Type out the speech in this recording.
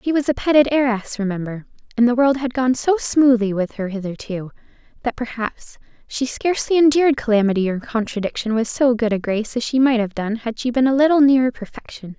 He was a petted heiress, remember, and the world had gone so smoothly with her hitherto, that perhaps she scarcely endured calamity or contradiction with so good a grace as she might have done had she been a little nearer perfection.